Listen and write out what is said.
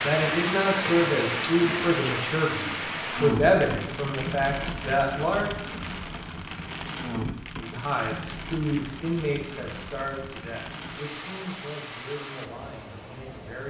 that it did not serve as food for the mature bees was evident from the fact that large hives whose inmates had starved to death. It seems like you're relying on very